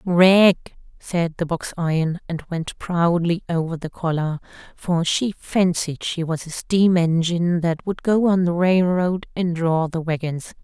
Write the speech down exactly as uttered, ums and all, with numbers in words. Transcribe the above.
"Reg," said the box iron, and went proudly over the collar, for she fancied she was a steam engine that would go on the railroad and draw the wagons.